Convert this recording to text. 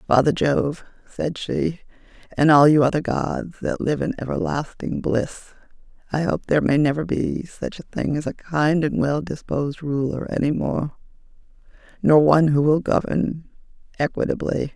"Father Jove," said she, "and all you other gods that live in everlasting bliss, I hope there may never be such a thing as a kind and well-disposed ruler any more, nor one who will govern equitably.